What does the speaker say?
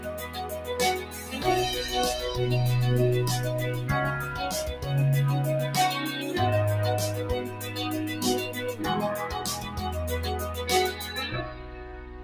(no speech)